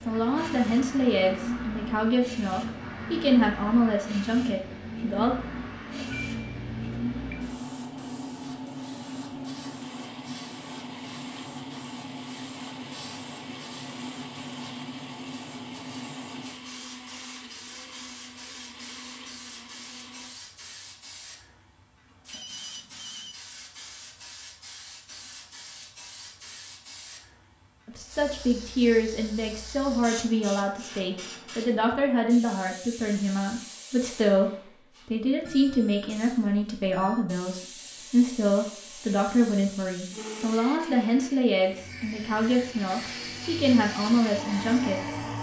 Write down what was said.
As long as the hens lay eggs and the cow gives milk, we can have omelets and junket. Go. Such big tears and begged so hard to be allowed to stay that the doctor hadn't the heart to turn him out. But still, they didn't seem to make enough money to pay all the bills. And still, the doctor wouldn't worry. So long as the hens lay eggs and the cow gives milk, we can have omelets and junket.